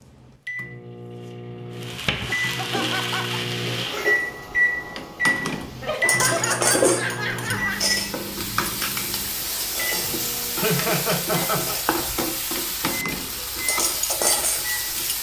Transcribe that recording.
(no speech)